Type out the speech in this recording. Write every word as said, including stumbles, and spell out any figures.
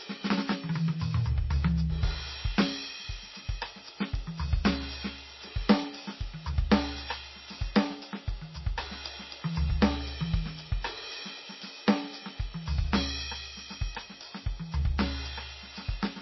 (no speech)